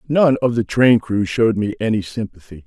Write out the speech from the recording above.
None of the train crew showed me any sympathy.